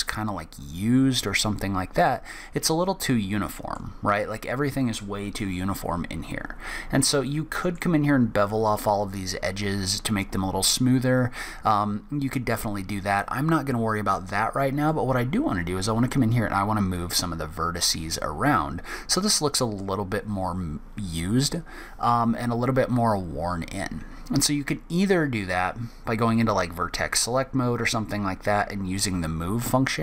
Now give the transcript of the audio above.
kind of like used or something like that, it's a little too uniform, right? Like everything is way too uniform in here. And so you could come in here and bevel off all of these edges to make them a little smoother. You could definitely do that. I'm not going to worry about that right now, but what I do want to do is I want to come in here and I want to move some of the vertices around. So this looks a little bit more used and a little bit more worn in. And so you could either do that by going into like vertex select mode or something like that and using the move function.